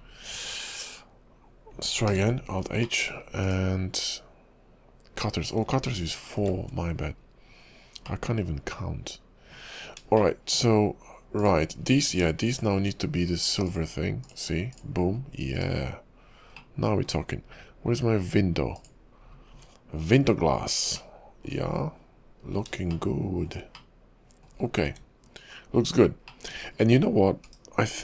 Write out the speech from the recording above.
Let's try again. Alt H and cutters. Oh, cutters is 4. My bad. I can't even count. Alright, so right, these now need to be the silver thing. See? Boom. Yeah. Now we're talking. Where's my window? Window glass. Yeah. Looking good. Okay. Looks good. And you know what? I think